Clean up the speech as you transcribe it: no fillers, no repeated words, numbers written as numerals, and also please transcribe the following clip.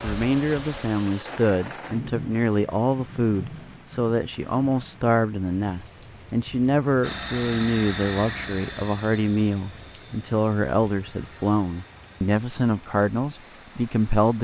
The remainder of the family stood and took nearly all the food, so that she almost starved in the nest, and she never really knew the luxury of a hearty meal until her elders had flown. Magnificent of cardinals, be compelled